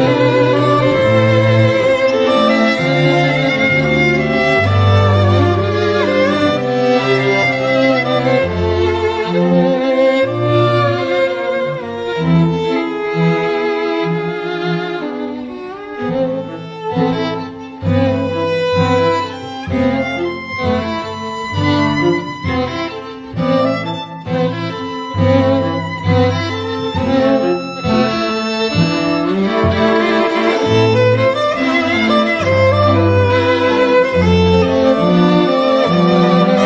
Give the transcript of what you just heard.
(no speech)